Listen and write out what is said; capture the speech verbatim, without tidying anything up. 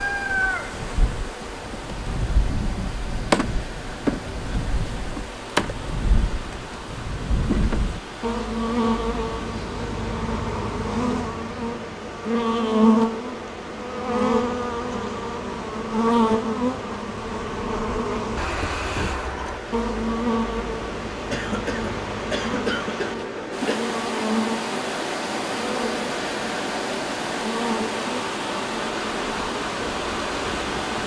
(no speech)